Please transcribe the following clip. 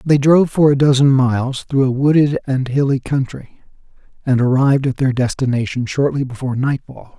They drove for 12 miles through a wooded and hilly country and arrived at their destination shortly before nightfall.